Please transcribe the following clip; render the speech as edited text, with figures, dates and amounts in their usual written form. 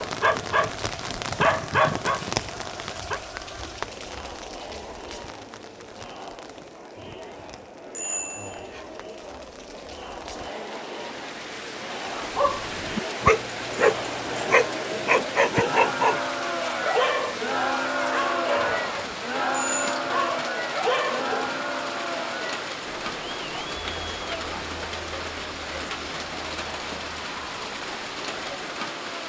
(no speech)